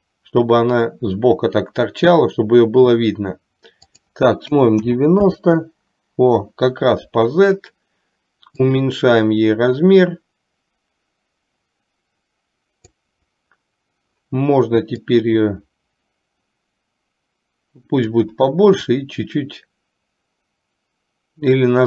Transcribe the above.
чтобы она с бока так торчала, чтобы ее было видно. Так, смотрим 90. О, как раз по Z. Уменьшаем ей размер. Можно теперь ее, пусть будет побольше, и чуть-чуть или на